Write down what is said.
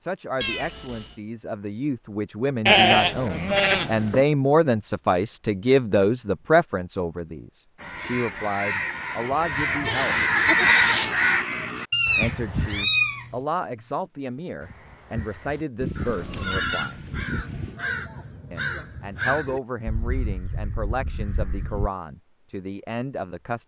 Such are the excellencies of the youth which women do not own, and they more than suffice to give those the preference over these. She replied, Allah give thee health. Answered she, Allah exalt the Emir, and recited this verse in reply, and held over him readings and perlections of the Quran, to the end of the custom.